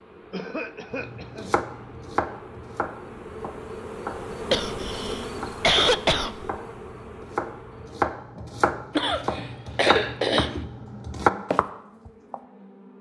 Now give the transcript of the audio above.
(no speech)